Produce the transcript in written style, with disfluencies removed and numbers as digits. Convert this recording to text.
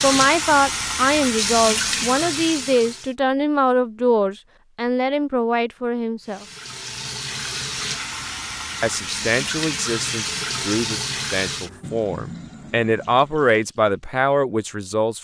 For my part, I am resolved one of these days to turn him out of doors and let him provide for himself. A substantial existence through the substantial form, and it operates by the power which results